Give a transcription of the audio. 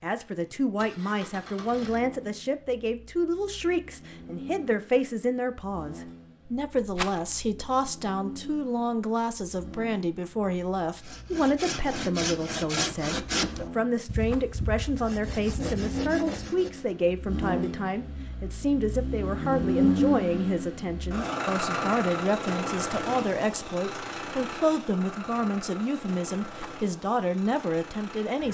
As for the 2 white mice, after one glance at the ship they gave 2 little shrieks and hid their faces in their paws. Nevertheless, he tossed down 2 long glasses of brandy before he left. He wanted to pet them a little, so he said, but from the strained expressions on their faces and the startled squeaks they gave from time to time, it seemed as if they were hardly enjoying his attentions. Carson guarded references to all their exploits and clothed them with garments of euphemism. His daughter never attempted any